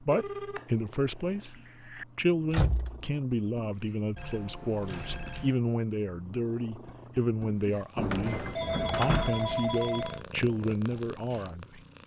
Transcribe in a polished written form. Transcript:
But, in the first place, children can be loved even at close quarters, even when they are dirty, even when they are ugly. On fancy though, children never are ugly.